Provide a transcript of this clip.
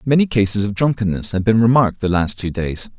Many cases of drunkenness have been remarked the last 2 days.